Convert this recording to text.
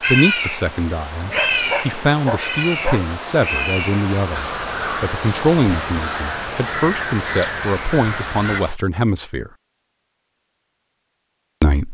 Beneath the second dial, he found the steel pin severed as in the other, but the controlling mechanism had first been set for a point upon the western hemisphere.